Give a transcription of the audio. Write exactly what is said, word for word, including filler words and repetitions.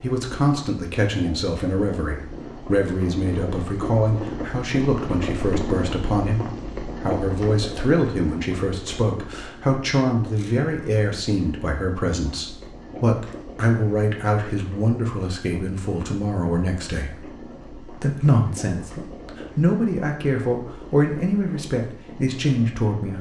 He was constantly catching himself in a reverie. Reveries made up of recalling how she looked when she first burst upon him, how her voice thrilled him when she first spoke, how charmed the very air seemed by her presence. What, I will write out his wonderful escape in full tomorrow or next day. That nonsense. Nobody I care for, or in any way respect, is changed toward me.